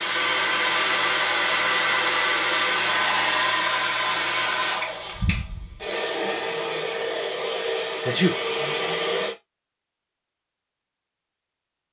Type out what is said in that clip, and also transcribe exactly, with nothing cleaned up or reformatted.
That's you.